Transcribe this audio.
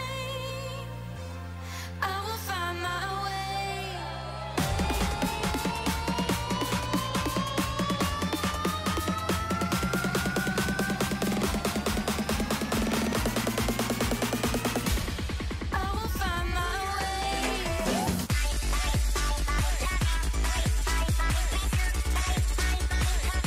(no speech)